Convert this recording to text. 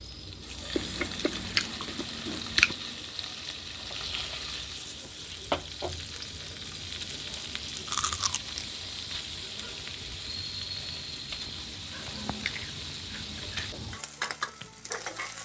(no speech)